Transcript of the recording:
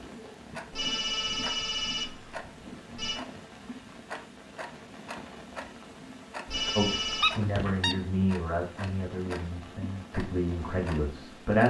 Oh, he never injured me or us any other living thing, particularly incredulous. But as